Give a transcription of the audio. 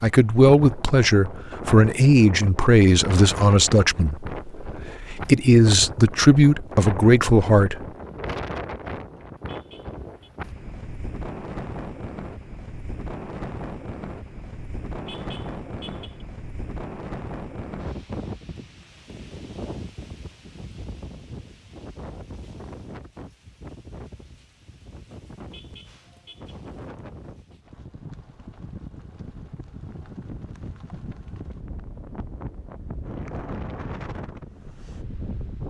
I could dwell with pleasure for an age in praise of this honest Dutchman. It is the tribute of a grateful heart.